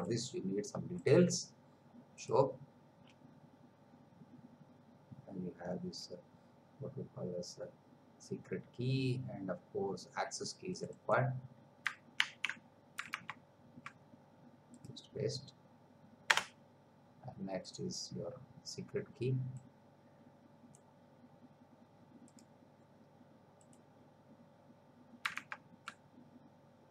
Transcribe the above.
this you need some details. Show, and you have this what we call as a secret key, and of course access key is required. Just paste, and next is your secret key.